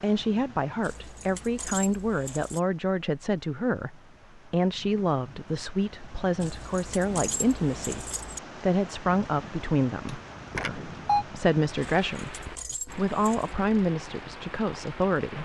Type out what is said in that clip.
and she had by heart every kind word that Lord George had said to her, and she loved the sweet, pleasant, Corsair-like intimacy that had sprung up between them, said Mr. Dresham, with all a Prime Minister's jocose authority.